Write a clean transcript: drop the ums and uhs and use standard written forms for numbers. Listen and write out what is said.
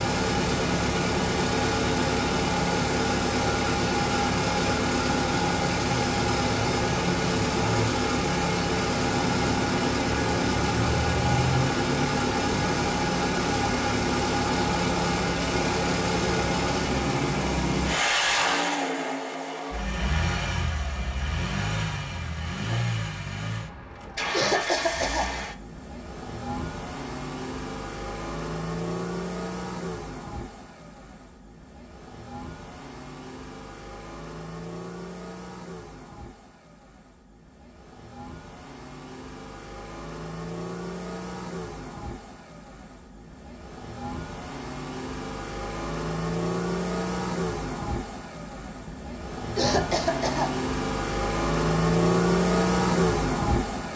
(no speech)